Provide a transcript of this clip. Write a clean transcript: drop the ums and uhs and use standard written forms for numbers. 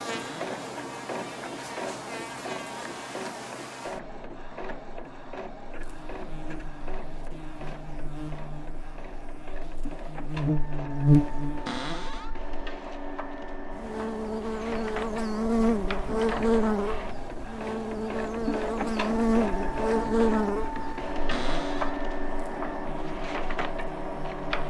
(no speech)